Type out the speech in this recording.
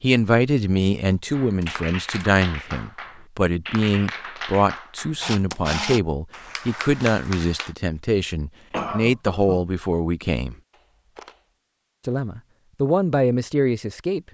He invited me and 2 women friends to dine with him, but it being brought too soon upon table, he could not resist the temptation, and ate the whole before we came. Dilemma. The one by a mysterious escape